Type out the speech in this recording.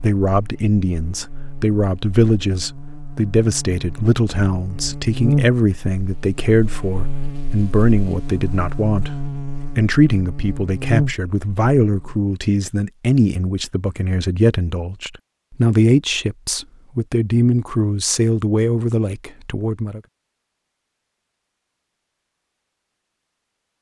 They robbed Indians. They robbed villages. They devastated little towns, taking everything that they cared for and burning what they did not want, and treating the people they captured with viler cruelties than any in which the buccaneers had yet indulged. Now the 8 ships, with their demon crews, sailed away over the lake toward Madagascar.